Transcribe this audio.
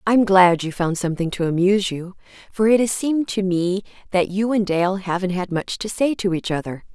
I'm glad you found something to amuse you, for it has seemed to me that you and Dale haven't had much to say to each other.